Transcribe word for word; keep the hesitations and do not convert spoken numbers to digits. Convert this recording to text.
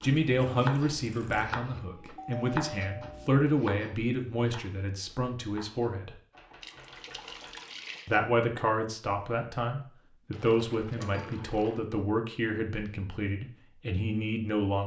Jimmie Dale hung the receiver back on the hook and with his hand flirted away a bead of moisture that had sprung to his forehead. That why the car had stopped that time? That those with him might be told that the work here had been completed and he need no longer